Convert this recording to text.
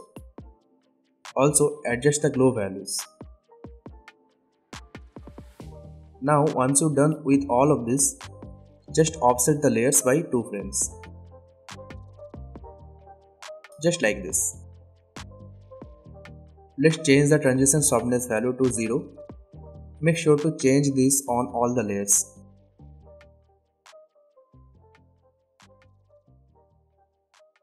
Also adjust the glow values. Now once you're done with all of this, just offset the layers by 2 frames. Just like this. Let's change the transition softness value to 0. Make sure to change this on all the layers.